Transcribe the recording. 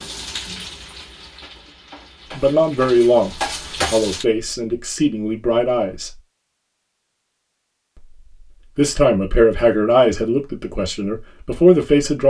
but not very long, a hollow face and exceedingly bright eyes. This time a pair of haggard eyes had looked at the questioner before the face had drawn